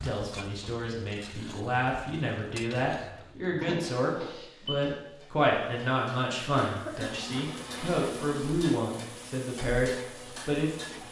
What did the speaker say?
tells funny stories and makes people laugh. You never do that. You're a good sort, but quiet and not much fun, don't you see? Vote for a blue one, said the parrot. But if